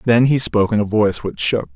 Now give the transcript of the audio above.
Then he spoke in a voice which shook.